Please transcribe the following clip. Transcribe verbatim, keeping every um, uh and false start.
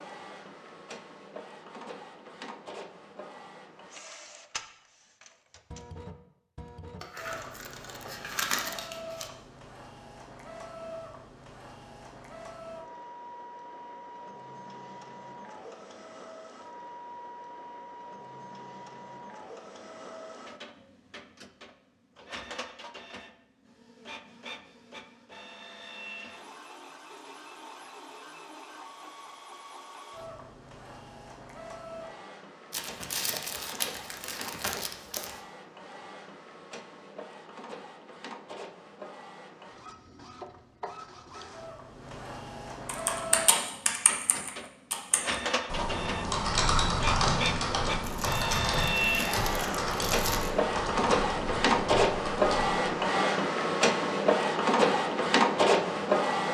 (no speech)